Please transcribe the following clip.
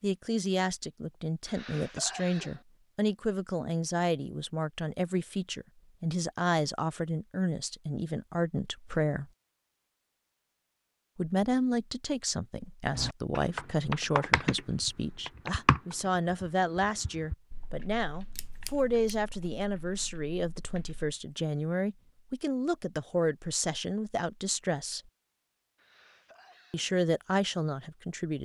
The ecclesiastic looked intently at the stranger. Unequivocal anxiety was marked on every feature, and his eyes offered an earnest and even ardent prayer. "Would Madame like to take something?" asked the wife, cutting short her husband's speech. "We saw enough of that last year. But now, 4 days after the anniversary of the 21st of January, we can look at the horrid procession without distress. Be sure that I shall not have contributed